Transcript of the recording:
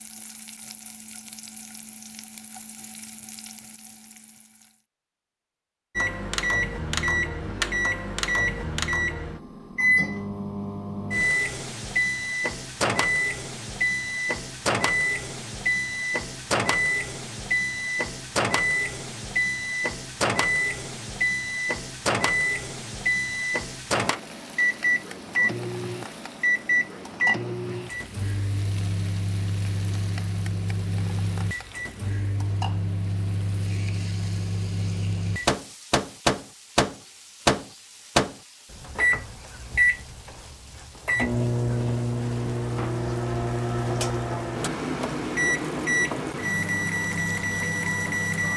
(no speech)